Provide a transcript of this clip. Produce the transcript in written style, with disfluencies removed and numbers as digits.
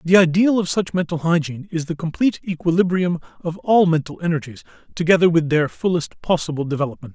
The ideal of such mental hygiene is the complete equilibrium of all mental energies, together with their fullest possible development.